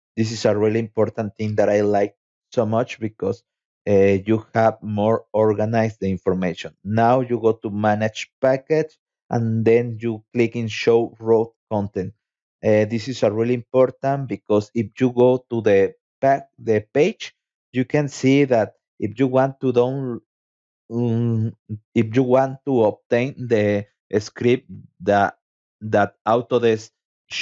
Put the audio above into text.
this is a really important thing that I like so much because you have more organized the information. Now you go to manage package and then you click in show row content. This is a really important because if you go to the page, you can see that if you want to if you want to obtain the script that Autodesk